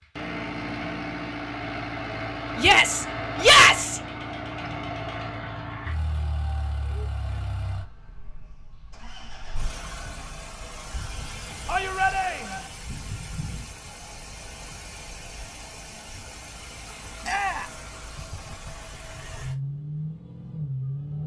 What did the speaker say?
Yes! Yes! Are you ready?